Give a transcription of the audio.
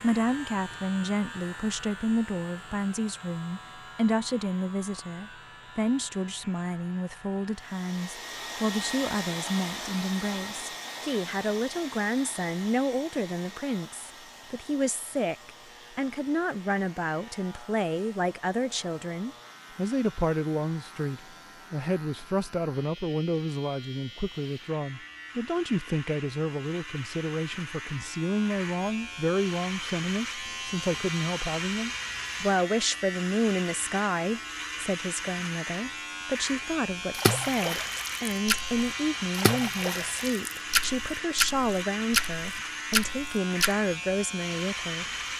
Madame Catherine gently pushed open the door of Pansy's room and ushered in the visitor, then stood smiling with folded hands, while the two others met and embraced. She had a little grandson no older than the prince, but he was sick and could not run about and play like other children. As they departed along the street, a head was thrust out of an upper window of his lodging and quickly withdrawn. "But don't you think I deserve a little consideration for concealing my very wrong sentiments, since I couldn't help having them?" "Well, wish for the moon in the sky," said his grandmother, but she thought of what he said, and in the evening when he was asleep, she put her shawl around her, and taking the jar of rosemary with her,